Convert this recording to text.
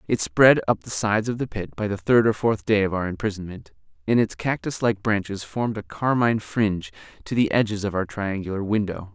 It spread up the sides of the pit by the 3rd or 4th day of our imprisonment, and its cactus-like branches formed a carmine fringe to the edges of our triangular window.